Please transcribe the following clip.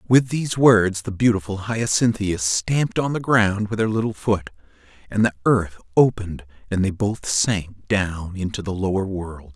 With these words, the beautiful Hyacinthia stamped on the ground with her little foot, and the earth opened, and they both sank down into the lower world.